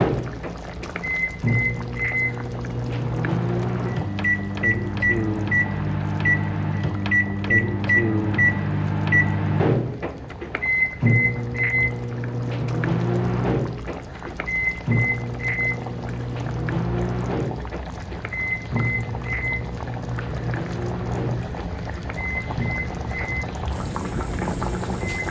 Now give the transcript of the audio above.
(no speech)